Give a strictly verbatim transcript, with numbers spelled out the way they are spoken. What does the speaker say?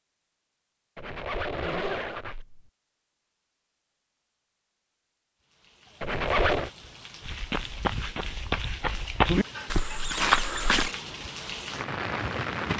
To be